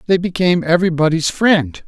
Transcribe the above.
They became everybody's friend.